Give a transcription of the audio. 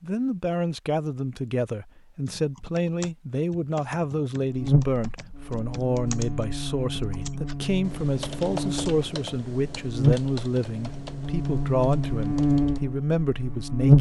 Then the barons gathered them together, and said plainly they would not have those ladies burnt for an horn made by sorcery, that came from as false a sorceress and witch as then was living. People draw unto him. He remembered he was naked.